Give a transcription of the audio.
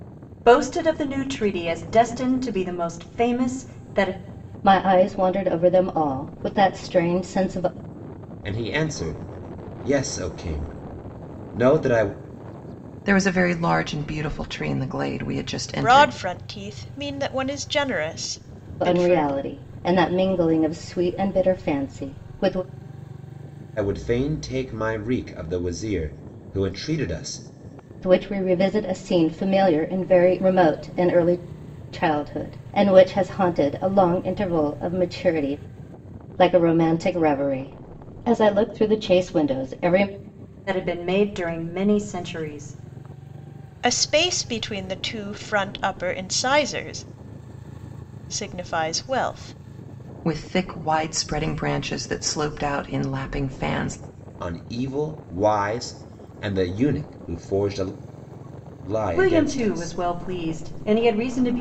boasted of the new treaty as destined to be the most famous that... My eyes wandered over them all, with that strange sense of... And he answered, "Yes, O king. Know that I..." There was a very large and beautiful tree in the glade we had just entered. Broad front teeth mean that one is generous. Unreality, and that mingling of sweet and bitter fancy, with... I would fain take my wreak of the Wazir, who entreated us, to which we revisit a scene familiar in very remote and early childhood, and which has haunted a long interval of maturity, like a romantic reverie. As I looked through the chase windows, every... that had been made during many centuries. A space between the two front upper incisors signifies wealth. With thick, wide-spreading branches that sloped out in lapping fans. On evil, wise, and the eunuch who forged a lie. William, too, was well pleased, and he had reason to be